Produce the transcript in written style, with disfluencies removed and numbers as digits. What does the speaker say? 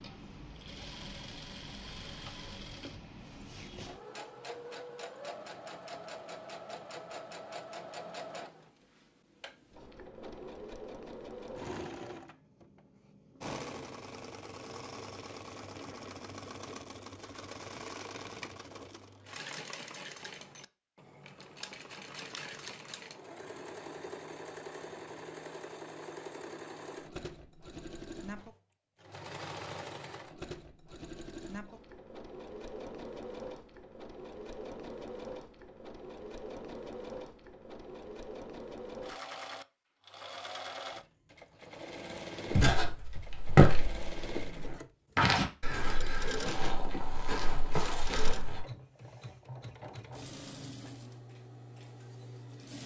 (no speech)